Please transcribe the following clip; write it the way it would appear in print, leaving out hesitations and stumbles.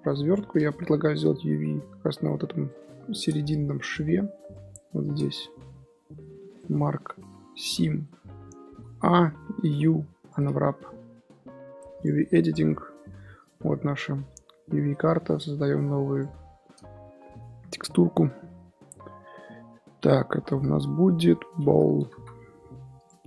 развертку. Я предлагаю сделать UV как раз на вот этом серединном шве. Вот здесь. Mark Sim A U Unwrap UV Editing. Вот наша UV карта. Создаем новую текстурку. Так, это у нас будет Ball.